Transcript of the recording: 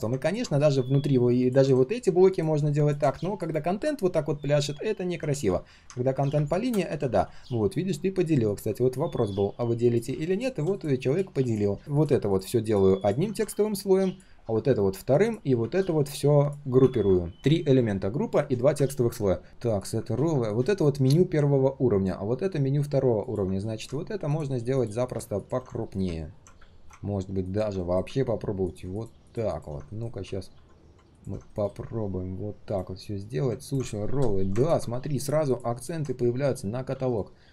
И, конечно, даже внутри его, и даже вот эти блоки можно делать так, но когда контент вот так вот пляшет, это некрасиво. Когда контент по линии, это да. Вот, видишь, ты поделил. Кстати, вот вопрос был, а вы делите или нет, и вот человек поделил. Вот это вот все делаю одним текстовым слоем, а вот это вот вторым, и вот это вот все группирую. 3 элемента группа и 2 текстовых слоя. Так, это роллы. Вот это вот меню первого уровня, а вот это меню второго уровня. Значит, вот это можно сделать запросто покрупнее. Может быть, даже вообще попробовать вот так вот. Ну-ка, сейчас мы попробуем вот так вот все сделать. Слушай, роллы, да, смотри, сразу акценты появляются на каталог.